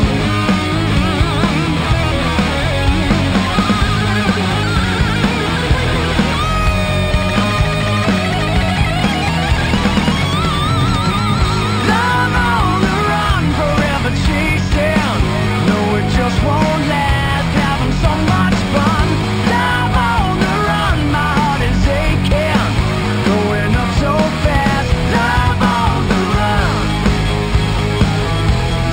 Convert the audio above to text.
(no speech)